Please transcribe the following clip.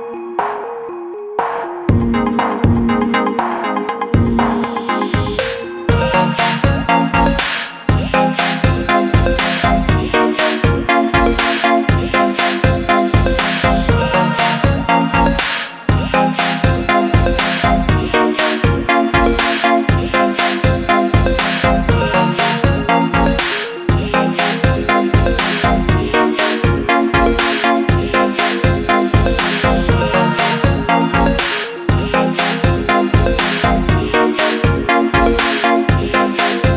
(no speech)